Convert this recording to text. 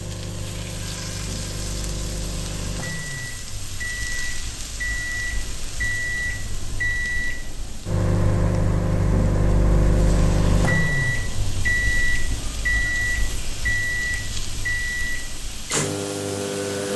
(no speech)